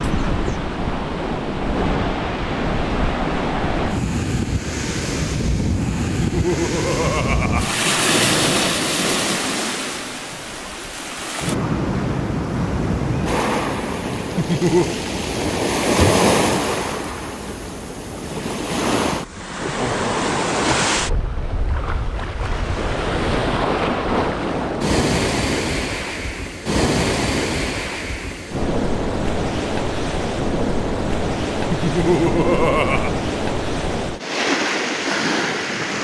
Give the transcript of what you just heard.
(no speech)